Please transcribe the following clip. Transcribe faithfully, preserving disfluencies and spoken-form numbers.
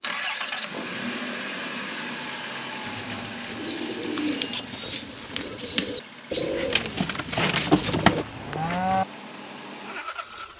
(no speech)